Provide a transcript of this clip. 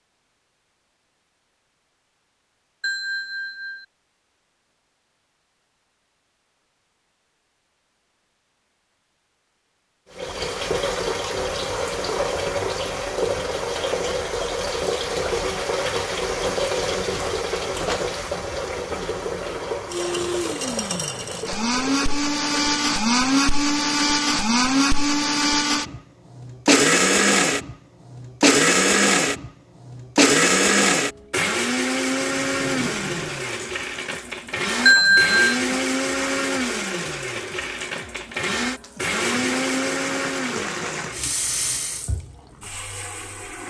(no speech)